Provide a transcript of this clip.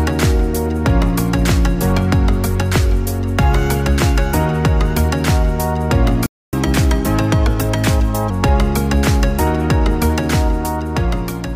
(no speech)